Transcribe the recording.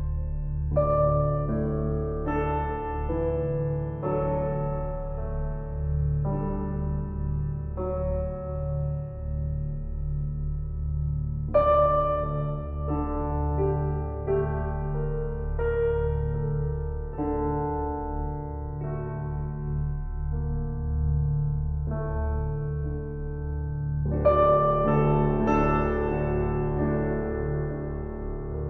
(no speech)